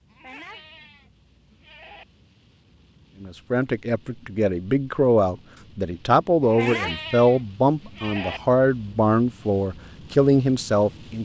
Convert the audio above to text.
In his frantic effort to get a big crow out, Betty toppled over and fell bump on the hard barn floor, killing himself instantly.